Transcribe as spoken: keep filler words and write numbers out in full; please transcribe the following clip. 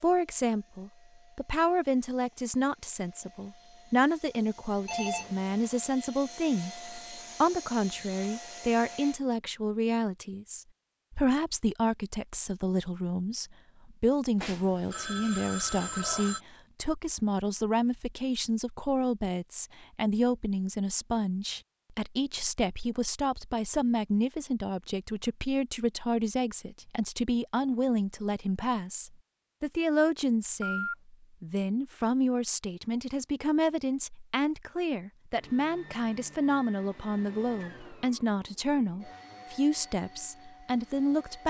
For example, the power of intellect is not sensible. None of the inner qualities of man is a sensible thing. On the contrary, they are intellectual realities. Perhaps the architects of the little rooms, building for royalty and aristocracy, took as models the ramifications of coral beds and the openings in a sponge. At each step he was stopped by some magnificent object which appeared to retard his exit and to be unwilling to let him pass. The theologians say, "Then from your statement it has become evident and clear that mankind is phenomenal upon the globe, and not eternal. Few steps, and then looked